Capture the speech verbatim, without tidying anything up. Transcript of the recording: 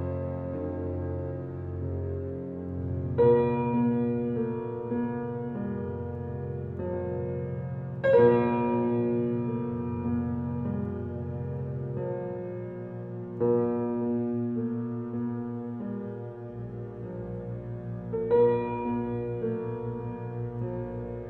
(no speech)